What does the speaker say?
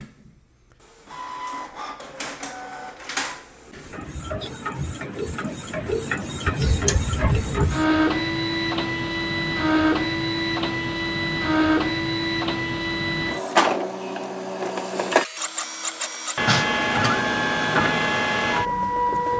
(no speech)